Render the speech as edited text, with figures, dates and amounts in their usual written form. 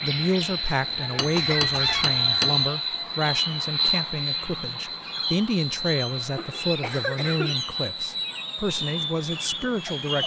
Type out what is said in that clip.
The mules are packed and away goes our train of lumber, rations, and camping equipage. The Indian Trail is at the foot of the Vermilion Cliffs. Personage was its spiritual director.